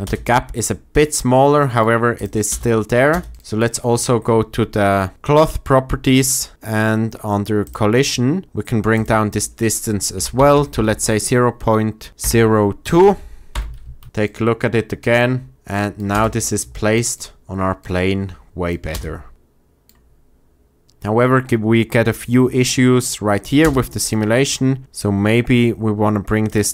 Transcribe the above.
The gap is a bit smaller, however, it is still there. So let's also go to the cloth properties, and under collision, we can bring down this distance as well to, let's say, 0.02. Take a look at it again. And now this is placed on our plane way better. However, we get a few issues right here with the simulation. So maybe we want to bring this